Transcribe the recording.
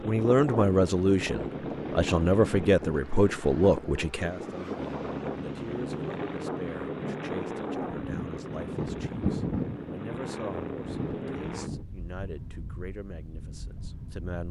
When he learned my resolution, I shall never forget the reproachful look which he cast over me, and the tears of utter despair which chased each other down his lifeless cheeks. I never saw more simple tastes united to greater magnificence, said Mme.